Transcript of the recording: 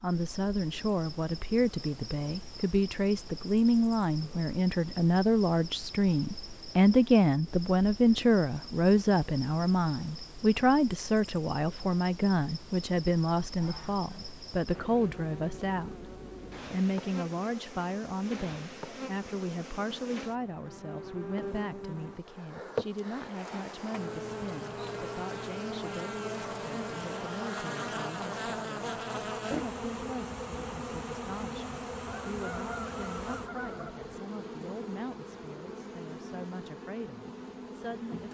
On the southern shore of what appeared to be the bay could be traced the gleaming line where entered another large stream, and again the Buenaventura rose up in our mind. We tried to search awhile for my gun, which had been lost in the fall, but the cold drove us out, and making a large fire on the bank, after we had partially dried ourselves, we went back to meet the camp. She did not have much money to spend, but thought James should go to West Point to get the military salute he started. It had been pleasant to witness his astonishment. We would not have been more frightened at some of the old mountain spirits they are so much afraid of, suddenly